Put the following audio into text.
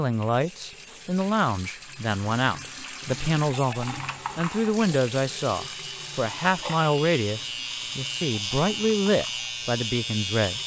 lights in the lounge, then went out. The panels opened, and through the windows I saw, for a half-mile radius, the sea brightly lit by the beacon's ray.